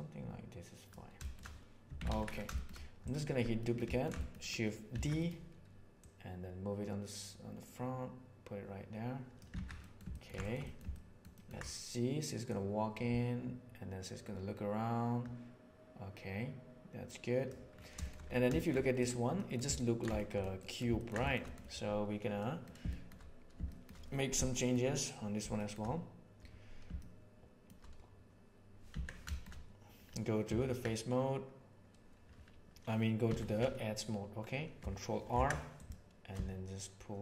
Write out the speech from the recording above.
something like this is fine. Okay, I'm just gonna hit duplicate, Shift D, and then move it on the front, put it right there. Okay, let's see. So it's gonna walk in, and then it's gonna look around. Okay, that's good. And then if you look at this one, it just looks like a cube, right? So we're gonna make some changes on this one as well. Go to the face mode. Go to the edge mode. Okay, Control R, and then just pull